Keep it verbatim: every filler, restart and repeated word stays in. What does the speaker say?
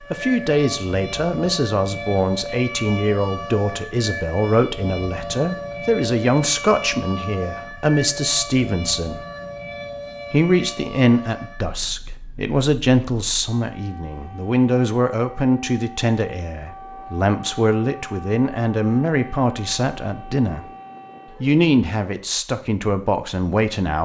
A few days later, Missus Osborne's eighteen-year-old daughter Isabel wrote in a letter, "There is a young Scotchman here, a Mister Stevenson." He reached the inn at dusk. It was a gentle summer evening. The windows were open to the tender air. Lamps were lit within, and a merry party sat at dinner. "You needn't have it stuck into a box and wait an hour,"